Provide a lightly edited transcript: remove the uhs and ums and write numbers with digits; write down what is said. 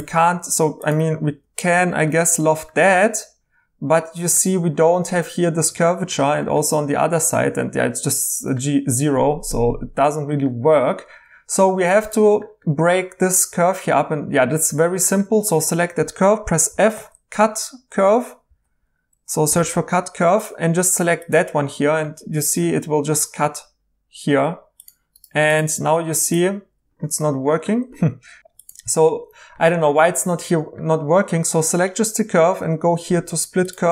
can't, so I mean, we can, I guess, loft that, but you see we don't have here this curvature, and also on the other side, and yeah, it's just a G0, so it doesn't really work. So we have to break this curve here up, and yeah, that's very simple. So select that curve, press F, cut curve. So search for cut curve and just select that one here, and you see it will just cut here. And now you see it's not working. So I don't know why it's not working. So select just the curve and go here to split curve.